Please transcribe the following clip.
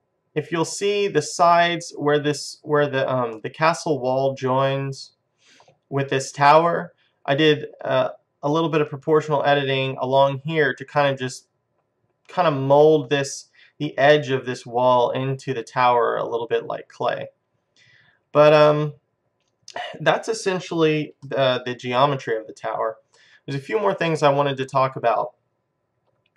if you'll see the sides where the castle wall joins with this tower, I did a little bit of proportional editing along here to kind of mold the edge of this wall into the tower a little bit like clay. But that's essentially the geometry of the tower. There's a few more things I wanted to talk about.